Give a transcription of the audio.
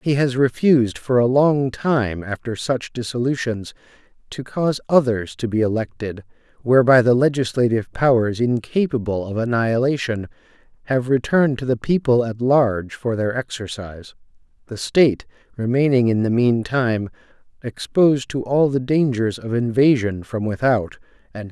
He has refused for a long time after such dissolutions to cause others to be elected, whereby the legislative powers incapable of annihilation have returned to the people at large for their exercise, the state remaining in the meantime exposed to all the dangers of invasion from without, and